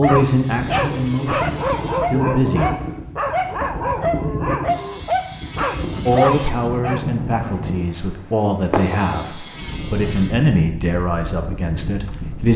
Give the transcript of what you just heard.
Always in action and motion, still busy. All the towers and faculties with all that they have. But if an enemy dare rise up against it,